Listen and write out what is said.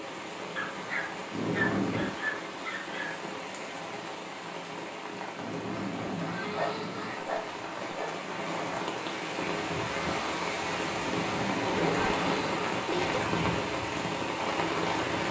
(no speech)